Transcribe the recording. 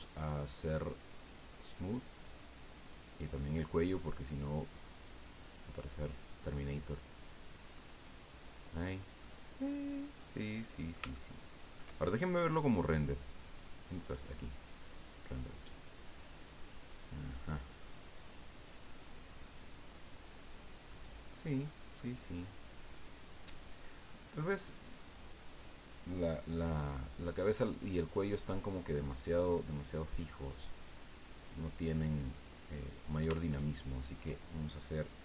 a hacer smooth, y también el cuello, porque si no va a parecer Terminator. Ahí. Sí. Ahora déjenme verlo como render. ¿Dónde estás? Aquí. Render. Ajá. Sí. Tal vez la cabeza y el cuello están como que demasiado fijos. No tienen mayor dinamismo, así que vamos a hacer